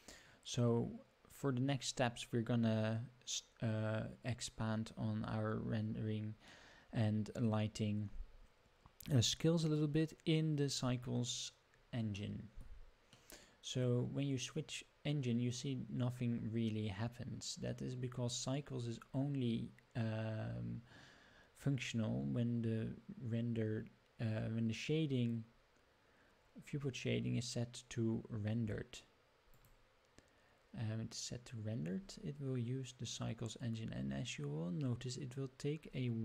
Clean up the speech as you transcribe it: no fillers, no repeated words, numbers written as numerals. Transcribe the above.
So for the next steps, we're gonna expand on our rendering and lighting skills a little bit in the Cycles engine. So when you switch engine, you see nothing really happens. That is because Cycles is only functional when the render, when the shading, viewport shading is set to rendered. It's set to rendered. It will use the Cycles engine, and as you will notice, it will take a